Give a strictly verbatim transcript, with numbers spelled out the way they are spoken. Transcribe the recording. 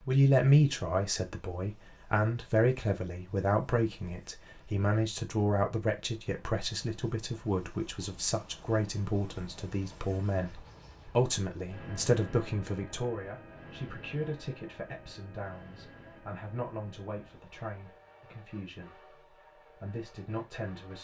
"Will you let me try?" said the boy, and, very cleverly, without breaking it, he managed to draw out the wretched yet precious little bit of wood which was of such great importance to these poor men. Ultimately, instead of booking for Victoria, she procured a ticket for Epsom Downs, and had not long to wait for the train. Confusion, and this did not tend to